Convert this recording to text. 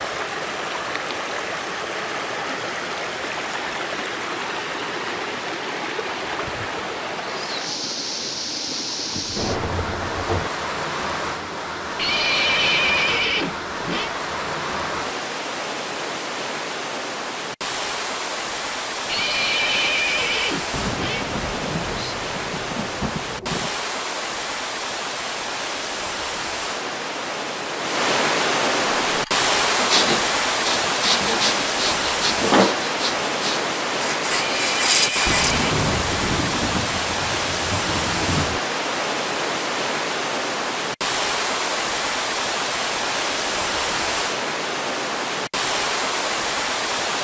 (no speech)